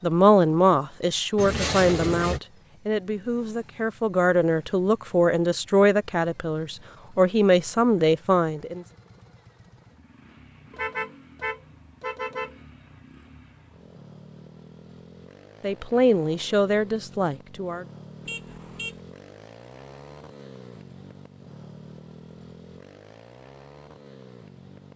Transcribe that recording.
The Mullein Moth is sure to find them out, and it behooves the careful gardener to look for and destroy the caterpillars, or he may some day find they plainly show their dislike to our